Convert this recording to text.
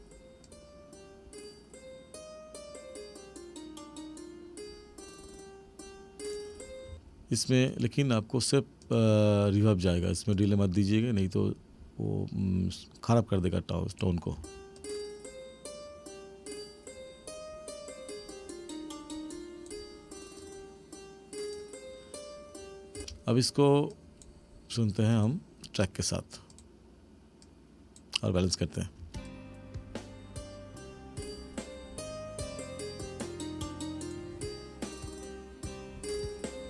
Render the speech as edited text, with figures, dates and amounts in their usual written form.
इसमें लेकिन आपको सिर्फ रिवर्ब जाएगा, इसमें डिले मत दीजिएगा, नहीं तो वो ख़राब कर देगा टोन को। अब इसको सुनते हैं हम ट्रैक के साथ और बैलेंस करते हैं।